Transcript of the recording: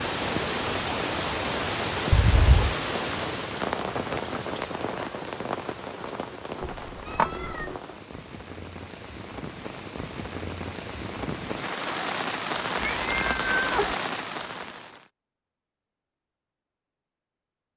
(no speech)